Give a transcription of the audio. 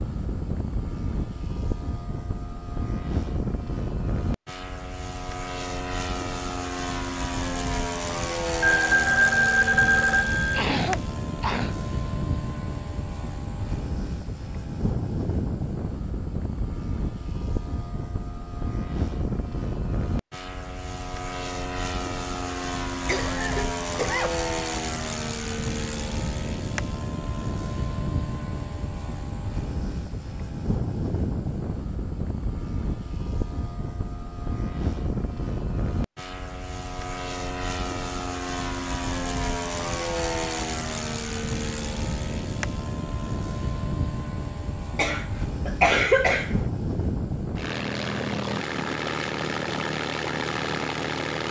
(no speech)